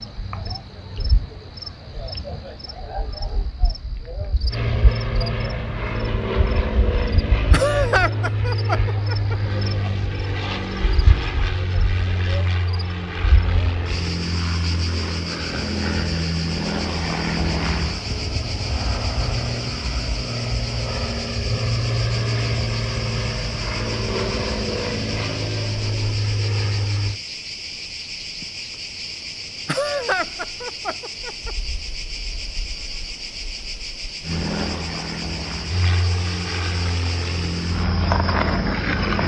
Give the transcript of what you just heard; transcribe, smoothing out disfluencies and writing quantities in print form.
(no speech)